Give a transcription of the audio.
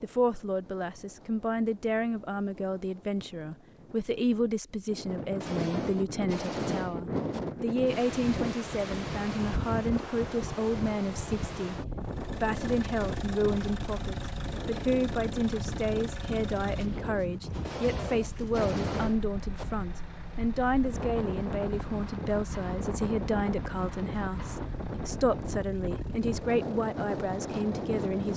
The fourth Lord Bellasis combined the daring of Armigell the adventurer with the evil disposition of Esme, the lieutenant at the Tower. The year 1827 found him a hardened, hopeless old man of 60, battered in health and ruined in pocket, but who, by dint of stays, hair dye, and courage, yet faced the world with undaunted front, and dined as gaily in bailiff-haunted Belsize as he had dined at Carlton House. Stopped suddenly, and his great white eyebrows came together in his